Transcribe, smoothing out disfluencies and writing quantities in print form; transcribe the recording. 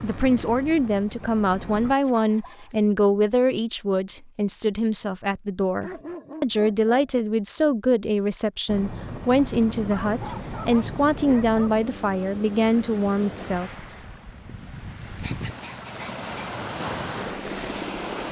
The prince ordered them to come out one by one and go whither each would, and stood himself at the door. The villager, delighted with so good a reception, went into the hut, and squatting down by the fire, began to warm itself.